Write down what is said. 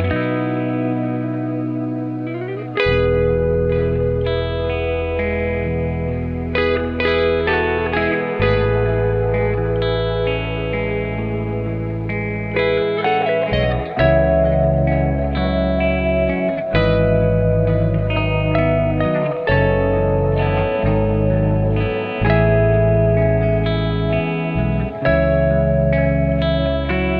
(no speech)